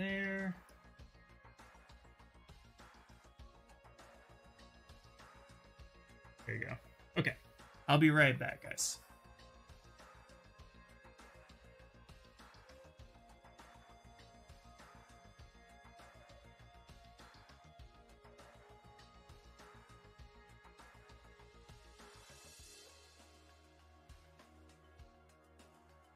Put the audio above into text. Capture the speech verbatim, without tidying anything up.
there. There you go. Okay. I'll be right back, guys.